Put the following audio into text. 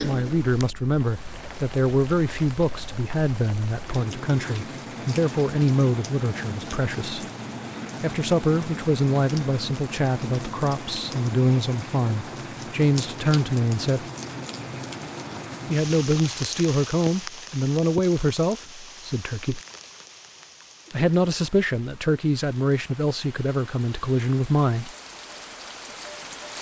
My reader must remember that there were very few books to be had then in that part of the country, and therefore any mode of literature was precious. After supper, which was enlivened by simple chat about the crops and the doings on the farm, James turned to me and said, "You had no business to steal her comb, and then run away with herself?" said Turkey. I had not a suspicion that Turkey's admiration of Elsie could ever come into collision with mine.